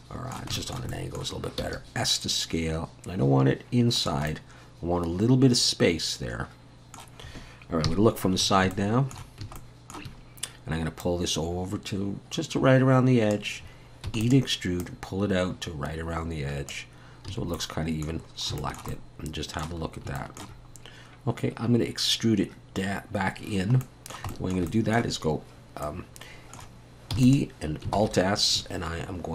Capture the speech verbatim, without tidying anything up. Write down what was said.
or uh, just on an angle is a little bit better. S to scale. I don't want it inside. I want a little bit of space there. All right, we're gonna look from the side now, and I'm gonna pull this over to just to right around the edge. E to extrude, pull it out to right around the edge, so it looks kind of even. Select it and just have a look at that. Okay, I'm gonna extrude it back in. What I'm gonna do that is go um, E and Alt S, and I am going